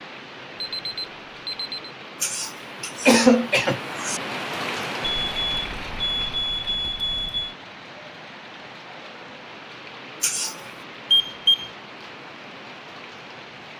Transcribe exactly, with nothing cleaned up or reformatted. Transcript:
(no speech)